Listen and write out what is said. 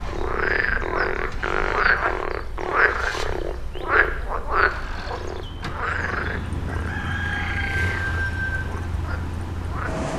(no speech)